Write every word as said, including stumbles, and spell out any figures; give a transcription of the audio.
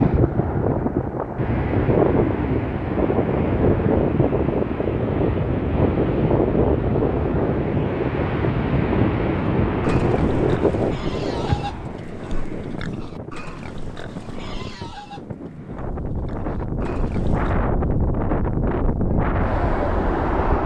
(no speech)